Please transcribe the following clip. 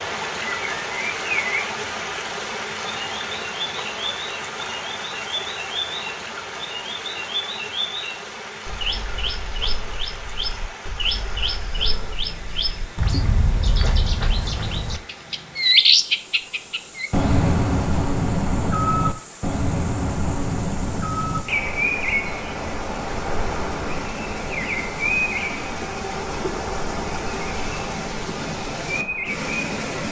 (no speech)